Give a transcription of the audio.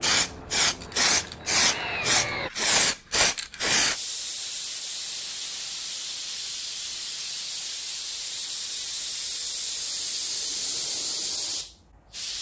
(no speech)